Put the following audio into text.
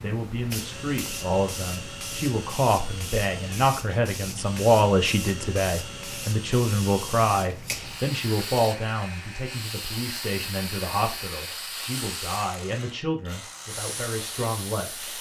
They will be in the street, all of them. She will cough and beg and knock her head against some wall as she did today, and the children will cry. Then she will fall down, be taken to the police station and to the hospital. She will die, and the children, without very strong legs,